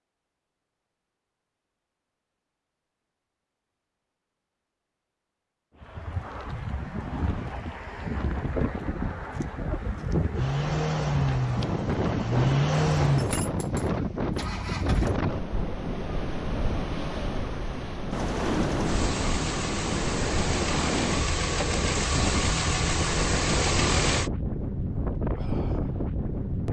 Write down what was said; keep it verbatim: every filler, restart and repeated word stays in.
(no speech)